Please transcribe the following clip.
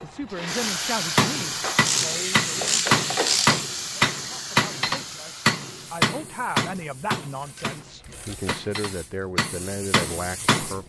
The superintendent shouted to me. I won't have any of that nonsense. He considered that there was the negative lack of purpose.